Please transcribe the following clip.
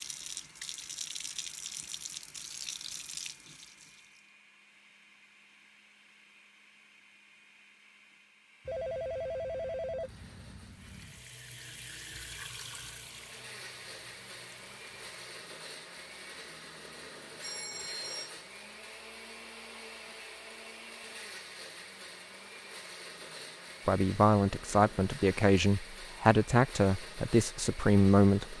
By the violent excitement of the occasion, had attacked her at this supreme moment.